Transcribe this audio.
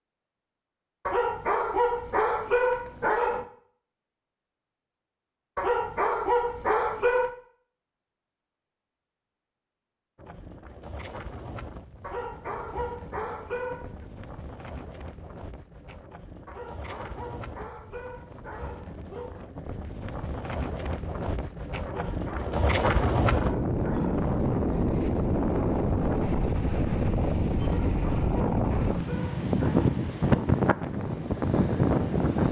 (no speech)